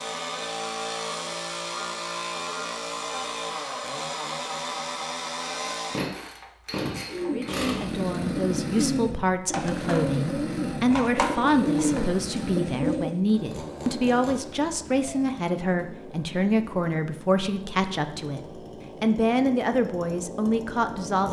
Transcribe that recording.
Richard adorned those useful parts of her clothing, and they were fondly supposed to be there when needed, and to be always just racing ahead of her and turning a corner before she could catch up to it. And Ben and the other boys only caught dissolving